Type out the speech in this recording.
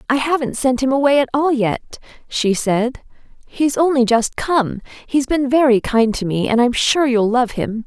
"I haven't sent him away at all yet," she said. "He's only just come. He's been very kind to me, and I'm sure you'll love him."